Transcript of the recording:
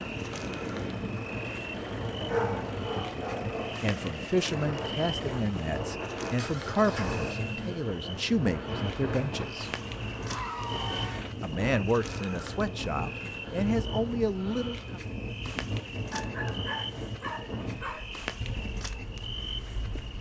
and from fishermen casting their nets, and from carpenters and tailors and shoemakers at their benches. A man works in a sweatshop and has only a little time.